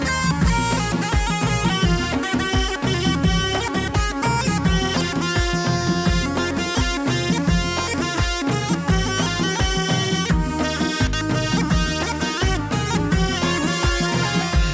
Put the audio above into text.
(no speech)